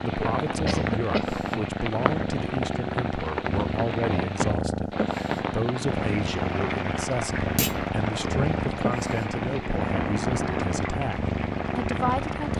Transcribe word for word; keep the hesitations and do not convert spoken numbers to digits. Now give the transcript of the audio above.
The provinces of Europe, which belonged to the Eastern Emperor, were already exhausted. Those of Asia were inaccessible, and the strength of Constantinople had resisted his attack. A divided